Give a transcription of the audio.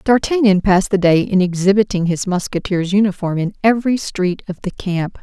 D'Artagnan passed the day in exhibiting his musketeer's uniform in every street of the camp.